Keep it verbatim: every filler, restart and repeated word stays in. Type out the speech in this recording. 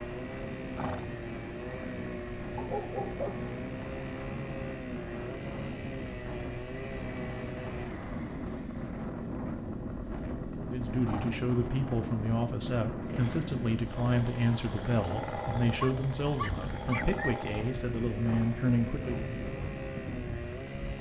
It's duty to show the people from the office out, consistently decline to answer the bell, and they show themselves out. "And Pickwick, eh?" said the little man, turning quickly.